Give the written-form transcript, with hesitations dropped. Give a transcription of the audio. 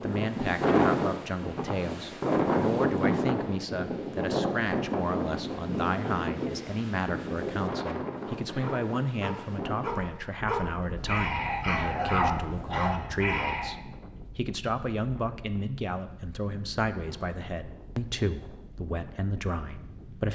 The Man Pack do not love jungle tales, nor do I think, Mysa, that a scratch more or less on thy hide is any matter for a counsellor. He could swing by one hand from a top branch for half an hour at a time, when he had occasion to look along the tree roads. He could stop a young buck in mid-gallop and throw him sideways by the head. Only two, the wet and the dry. But if